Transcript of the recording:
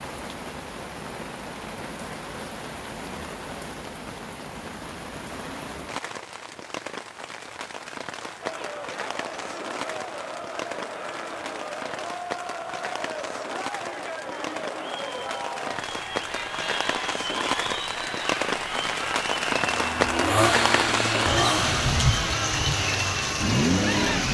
(no speech)